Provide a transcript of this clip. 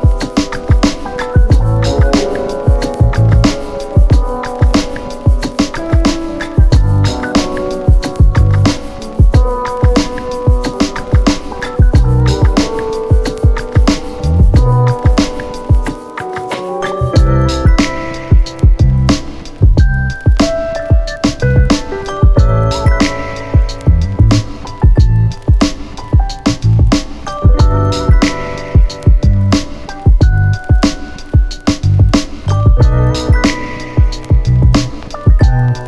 (no speech)